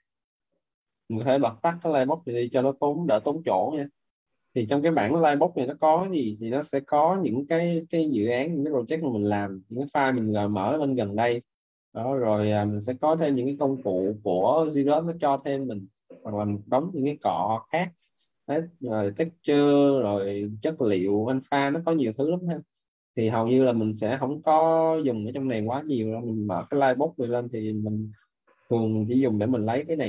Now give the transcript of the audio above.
Mình có thể bật tắt cái Livebox này đi cho nó đỡ tốn chỗ nha. Thì trong cái bảng Livebox này nó có gì thì nó sẽ có những cái dự án, những cái project mà mình làm, những cái file mình mở lên gần đây đó, rồi mình sẽ có thêm những cái công cụ của Zilog nó cho thêm mình, hoặc là mình đóng những cái cọ khác đấy, rồi texture, rồi chất liệu alpha, nó có nhiều thứ lắm ha. Thì hầu như là mình sẽ không có dùng ở trong này quá nhiều đâu. Mình mở cái Livebox này lên thì mình thường chỉ dùng để mình lấy cái này